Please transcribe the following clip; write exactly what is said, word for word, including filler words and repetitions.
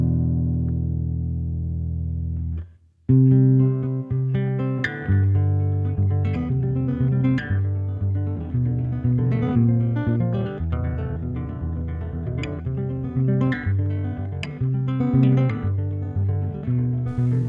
(no speech)